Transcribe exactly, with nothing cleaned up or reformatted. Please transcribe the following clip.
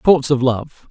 Ports of Love.